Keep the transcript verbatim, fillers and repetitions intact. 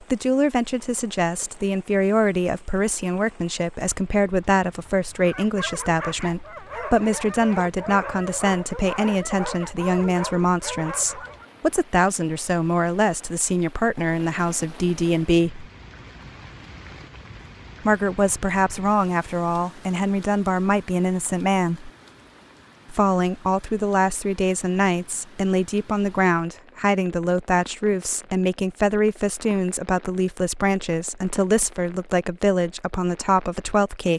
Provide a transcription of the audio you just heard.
The jeweler ventured to suggest the inferiority of Parisian workmanship as compared with that of a first-rate English establishment, but Mister Dunbar did not condescend to pay any attention to the young man's remonstrance. What's a thousand or so, more or less, to the senior partner in the house of D D and B? Margaret was perhaps wrong after all, and Henry Dunbar might be an innocent man. Falling all through the last three days and nights, and lay deep on the ground, hiding the low-thatched roofs and making feathery festoons about the leafless branches until Lisford looked like a village upon the top of a twelfth cake.